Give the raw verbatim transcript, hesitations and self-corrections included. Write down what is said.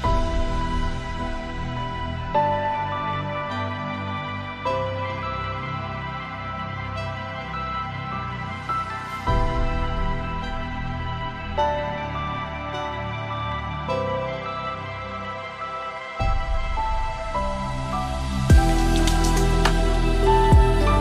(no speech)